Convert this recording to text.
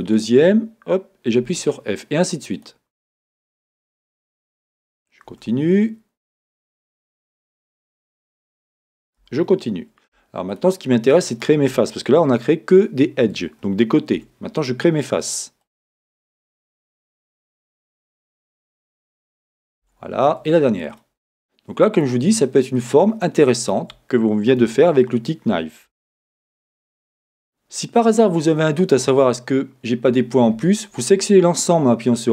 deuxième, hop, et j'appuie sur F, et ainsi de suite. Je continue. Je continue. Alors maintenant, ce qui m'intéresse, c'est de créer mes faces, parce que là, on n'a créé que des edges, donc des côtés. Maintenant, je crée mes faces. Voilà, et la dernière. Donc là, comme je vous dis, ça peut être une forme intéressante que l'on vient de faire avec l'outil Knife. Si par hasard vous avez un doute à savoir est-ce que j'ai pas des points en plus, vous sélectionnez l'ensemble en appuyant sur